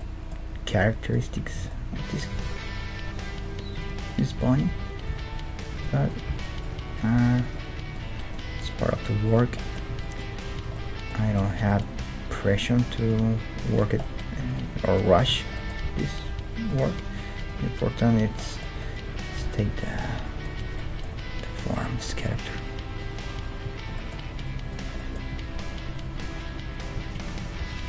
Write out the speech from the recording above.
characteristics of this pony, but it's part of the work. I don't have pressure to work it or rush this work. The important it's take the form of this character.